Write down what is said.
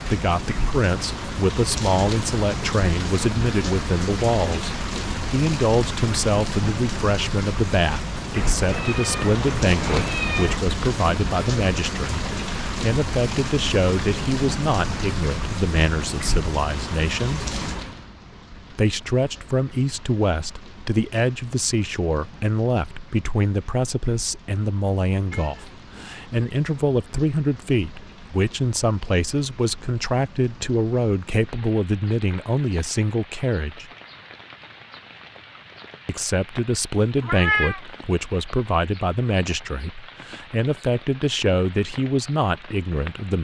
The Gothic prince, with a small and select train, was admitted within the walls. He indulged himself in the refreshment of the bath, accepted a splendid banquet, which was provided by the magistrate, and affected to show that he was not ignorant of the manners of civilized nations. They stretched from east to west to the edge of the seashore and left between the precipice and the Malayan Gulf an interval of 300 feet, which in some places was contracted to a road capable of admitting only a single carriage. Accepted a splendid banquet, which was provided by the magistrate, and affected to show that he was not ignorant of the